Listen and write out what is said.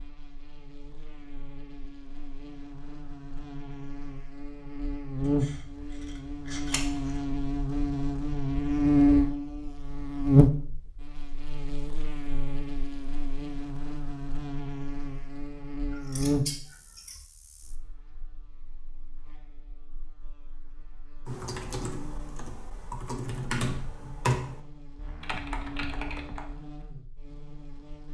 (no speech)